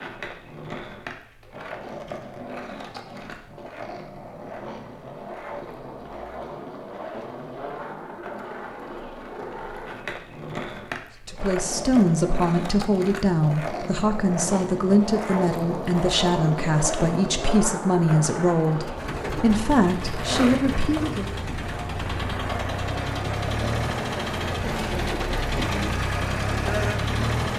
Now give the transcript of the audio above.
Place stones upon it to hold it down. The Hakan saw the glint of the metal and the shadow cast by each piece of money as it rolled. In fact, she had repeatedly...